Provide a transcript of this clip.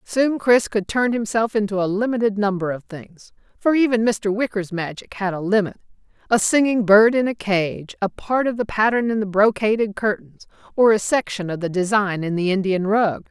Soon Chris could turn himself into a limited number of things, for even Mr. Wicker's magic had a limit. A singing bird in a cage, a part of the pattern in the brocaded curtains, or a section of the design in the Indian rug.